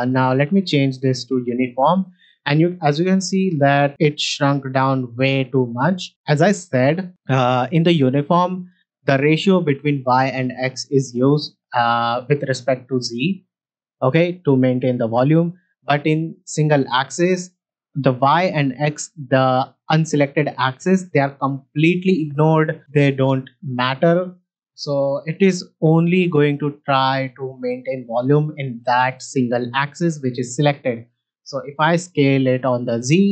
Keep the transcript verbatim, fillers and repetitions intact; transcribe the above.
And now let me change this to uniform, and you as you can see that it shrunk down way too much. As I said, uh, in the uniform, the ratio between y and x is used uh, with respect to z, okay, to maintain the volume. But in single axis, the y and x, the unselected axis, they are completely ignored. They don't matter. So it is only going to try to maintain volume in that single axis which is selected. So if I scale it on the z,